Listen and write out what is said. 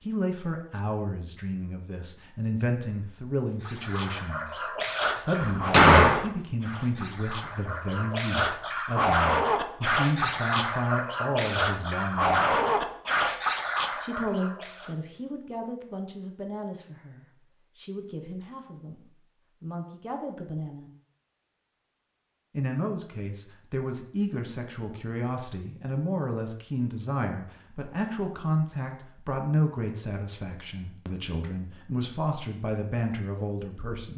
He lay for hours dreaming of this and inventing thrilling situations. Suddenly he became acquainted with the very youth, Edmund, who seemed to satisfy all his longings. She told him that if he would gather the bunches of bananas for her, she would give him half of them. The monkey gathered the banana. In M.O.'s case, there was eager sexual curiosity and a more or less keen desire, but actual contact brought no great satisfaction to the children and was fostered by the banter of older persons.